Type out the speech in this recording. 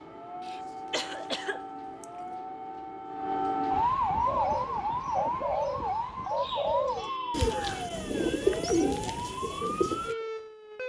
(no speech)